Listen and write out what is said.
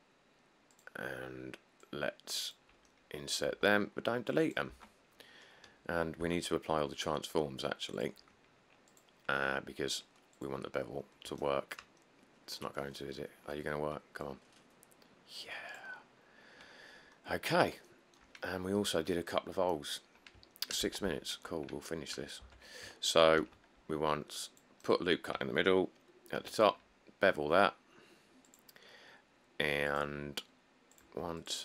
and let's insert them, but don't delete them. And we need to apply all the transforms actually, because we want the bevel to work. It's not going to, is it? Are you going to work? Come on. Yeah. Okay. And we also did a couple of holes. 6 minutes. Cool, we'll finish this. So we want put a loop cut in the middle at the top, bevel that, and want